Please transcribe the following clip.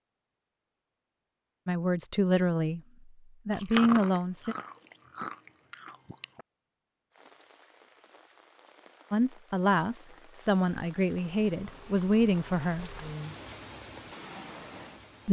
my words too literally, that being alone alas, someone I greatly hated was waiting for her.